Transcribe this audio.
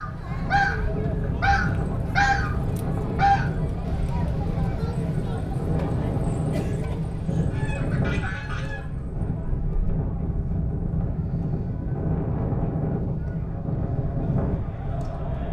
(no speech)